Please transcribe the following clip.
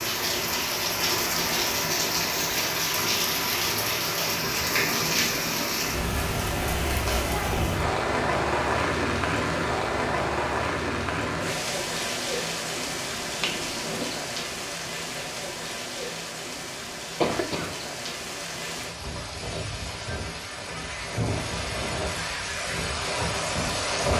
(no speech)